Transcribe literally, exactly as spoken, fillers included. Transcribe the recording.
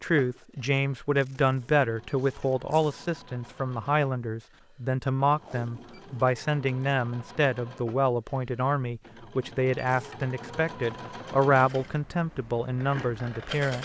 truth, James would have done better to withhold all assistance from the Highlanders than to mock them by sending them, instead of the well-appointed army which they had asked and expected, a rabble contemptible in numbers and appearance.